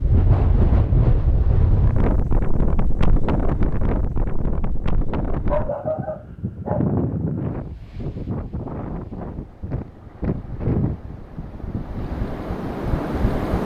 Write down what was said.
(no speech)